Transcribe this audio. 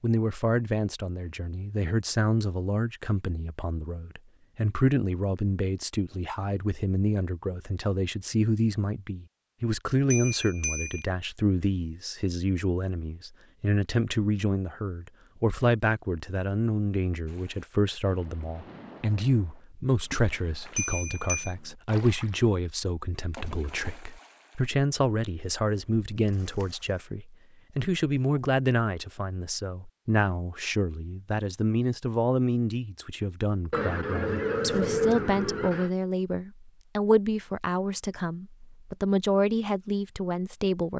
When they were far advanced on their journey, they heard sounds of a large company upon the road, and prudently Robin bade Stutely hide with him in the undergrowth until they should see who these might be. He was clearly uncertain whether to dash through these, his usual enemies, in an attempt to rejoin the herd, or fly backward to that unknown danger which had first startled them all. "And you, most treacherous," he called to Carfax, "I wish you joy of so contemptible a trick. Perchance already his heart is moved again towards Geoffrey, and who shall be more glad than I to find this so?" "Now, surely, that is the meanest of all the mean deeds which you have done," cried Robin. They were still bent over their labour, and would be for hours to come, but the majority had leave to wend stablewards